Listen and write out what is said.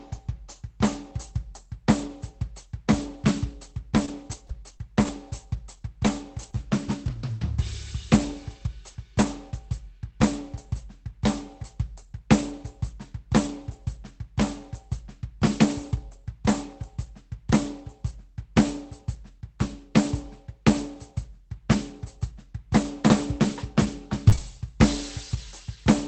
(no speech)